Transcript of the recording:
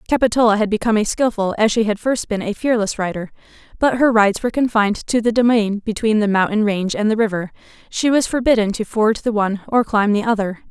Capitola had become as skillful as she had first been a fearless rider, but her rides were confined to the domain between the mountain range and the river. She was forbidden to ford the one or climb the other.